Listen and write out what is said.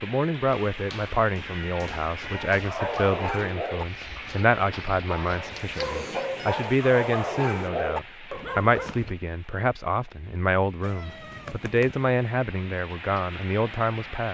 The morning brought with it my parting from the old house which Agnes had filled with her influence, and that occupied my mind sufficiently. I should be there again soon, no doubt. I might sleep again, perhaps often, in my old room; but the days of my inhabiting there were gone, and the old time was past.